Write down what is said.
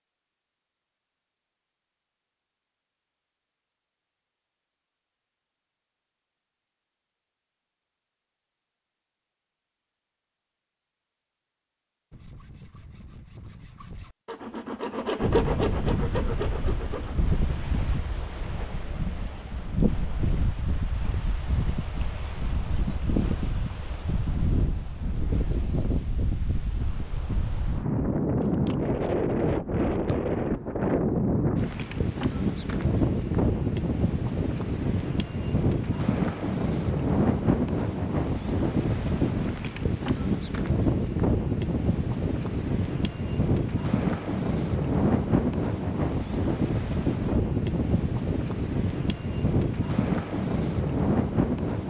(no speech)